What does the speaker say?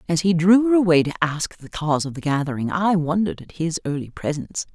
As he drew her away to ask the cause of the gathering, I wondered at his early presence.